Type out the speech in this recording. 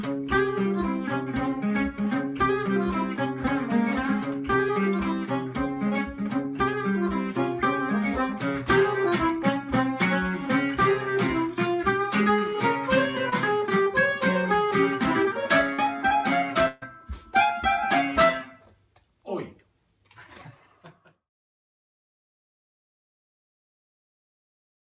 (no speech)